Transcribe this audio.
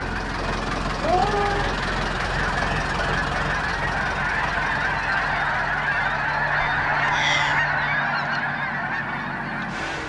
(no speech)